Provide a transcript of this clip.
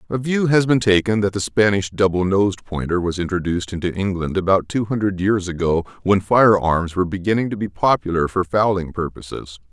A view has been taken that the Spanish double-nosed pointer was introduced into England about 200 years ago when firearms were beginning to be popular for fowling purposes.